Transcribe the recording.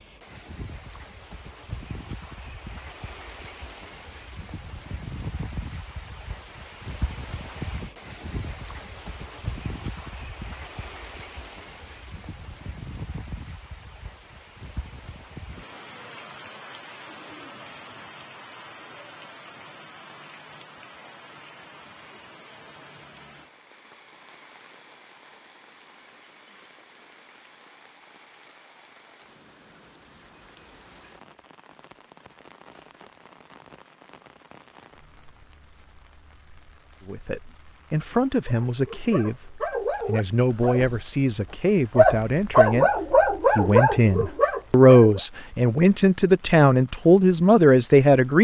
With it. In front of him was a cave, and as no boy ever sees a cave without entering it, he went in, rose, and went into the town and told his mother as they had agreed.